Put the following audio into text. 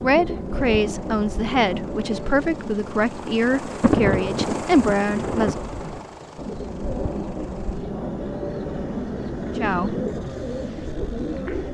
Red Craze owns the head, which is perfect with the correct ear carriage and brown muzzle. Ciao.